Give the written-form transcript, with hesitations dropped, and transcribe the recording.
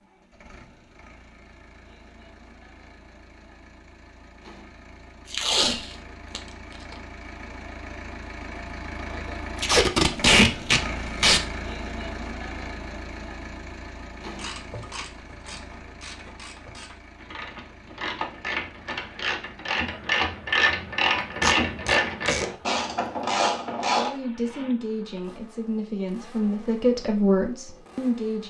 Disengaging its significance from the thicket of words. Engaging.